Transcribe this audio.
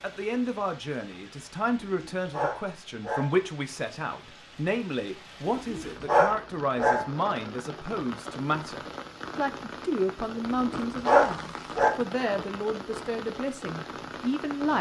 At the end of our journey, it is time to return to the question from which we set out. Namely, what is it that characterises mind as opposed to matter? Like the dew upon the mountains of life, for there the Lord bestowed a blessing, even life.